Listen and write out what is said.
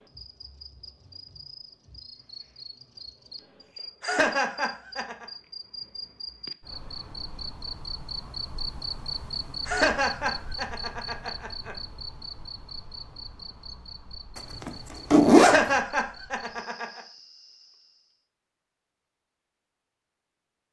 (no speech)